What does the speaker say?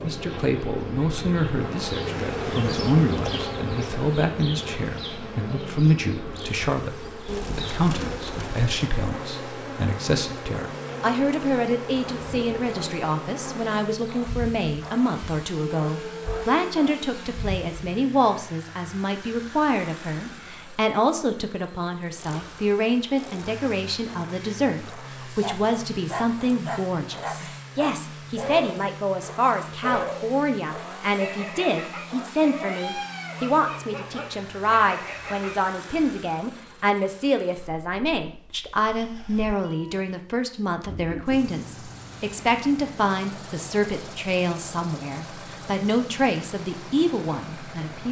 Mr. Claypole no sooner heard this extract from his own remarks than he fell back in his chair and looked from the Jew to Charlotte with a countenance of ashy paleness and excessive terror. I heard of her at an agency and registry office when I was looking for a maid a month or 2 ago. Blanche undertook to play as many waltzes as might be required of her, and also took it upon herself the arrangement and decoration of the dessert, which was to be something gorgeous. Yes, he said he might go as far as California, and if he did, he'd send for me. He wants me to teach him to ride when he's on his pins again, and Miss Celia says I may. Ida narrowly during the first month of their acquaintance, expecting to find the serpent trail somewhere, but no trace of the evil one that appeared.